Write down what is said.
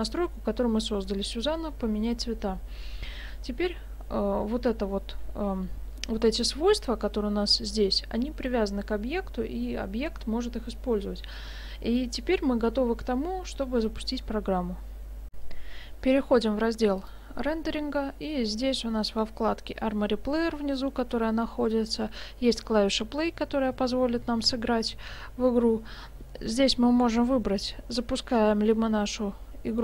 настройку, которую мы создали. Сюзанна, поменять цвета. Теперь вот эти свойства, которые у нас здесь, они привязаны к объекту, и объект может их использовать. И теперь мы готовы к тому, чтобы запустить программу. Переходим в раздел рендеринга, и здесь у нас во вкладке Armory Player внизу, которая находится, есть клавиша Play, которая позволит нам сыграть в игру. Здесь мы можем выбрать, запускаем ли мы нашу